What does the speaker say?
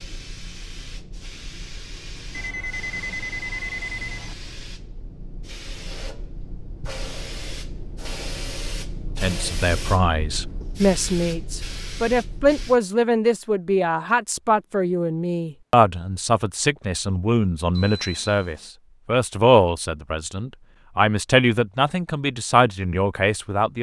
Hence their prize. Messmates, but if Flint was living, this would be a hot spot for you and me. Blood and suffered sickness and wounds on military service. First of all, said the President, I must tell you that nothing can be decided in your case without the